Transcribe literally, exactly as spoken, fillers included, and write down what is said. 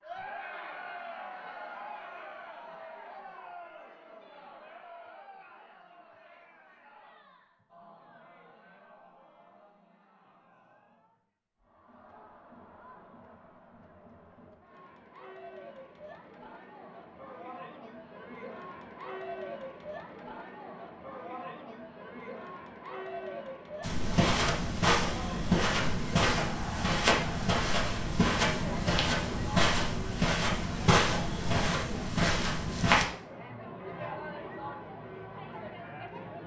(no speech)